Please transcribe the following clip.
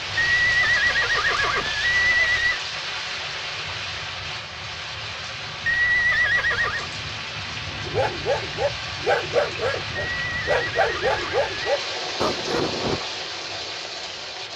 (no speech)